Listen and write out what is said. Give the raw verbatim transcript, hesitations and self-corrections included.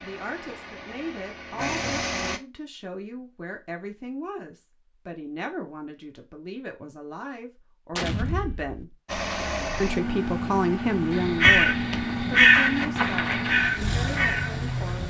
The artist that made it always wanted to show you where everything was, but he never wanted you to believe it was alive, or ever had been." Country people calling him the young lord, but it grew most dark, and very likely in forest